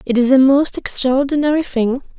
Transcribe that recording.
It is a most extraordinary thing